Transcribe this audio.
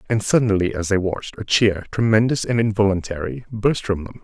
And suddenly, as they watched, a cheer, tremendous and involuntary, burst from them.